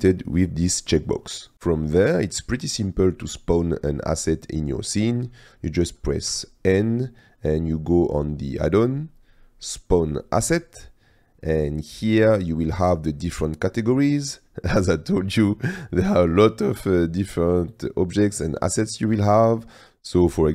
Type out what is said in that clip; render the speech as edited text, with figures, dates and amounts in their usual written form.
selected with this checkbox. From there, it's pretty simple to spawn an asset in your scene. You just press N and you go on the add-on, spawn asset, and here you will have the different categories. As I told you, there are a lot of different objects and assets you will have. So for